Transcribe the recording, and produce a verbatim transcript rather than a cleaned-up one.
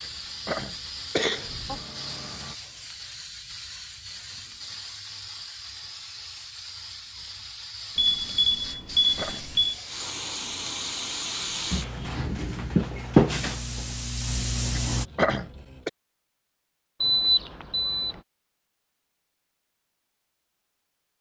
(no speech)